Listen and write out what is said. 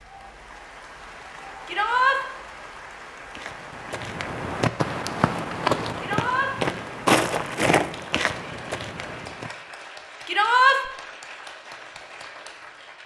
Get off! Get off! Get off!